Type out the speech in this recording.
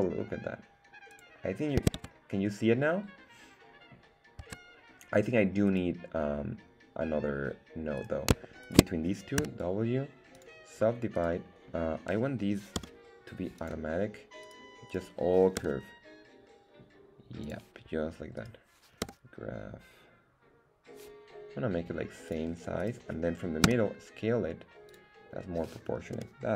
Oh, look at that. I think can you see it now? I think I do need another node though. Between these two, W, subdivide. I want these to be automatic, just all curve. Yep, just like that. Graph. I'm gonna make it like same size, and then from the middle, scale it. That's more proportionate.